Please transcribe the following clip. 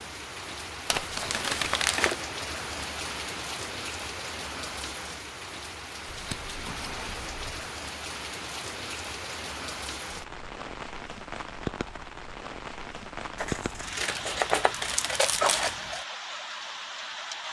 (no speech)